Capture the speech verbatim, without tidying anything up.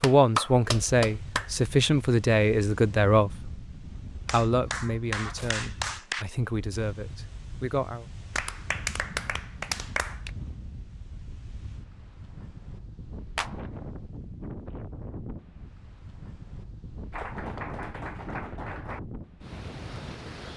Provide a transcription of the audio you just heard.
For once, one can say, sufficient for the day is the good thereof. Our luck may be unreturned. I think we deserve it. We got our...